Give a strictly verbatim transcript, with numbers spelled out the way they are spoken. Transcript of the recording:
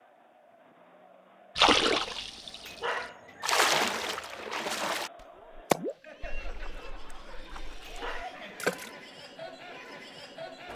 (no speech)